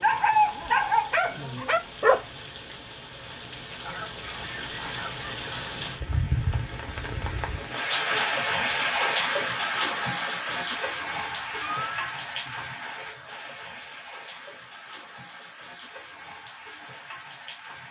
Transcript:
(no speech)